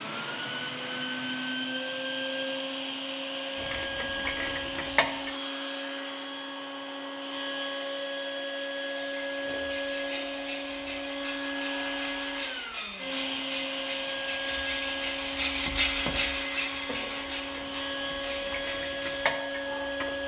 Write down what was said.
(no speech)